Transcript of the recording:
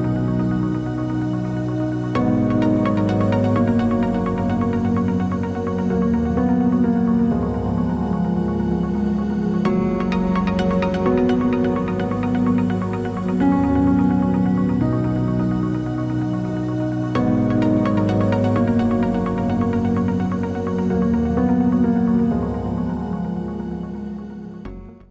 (no speech)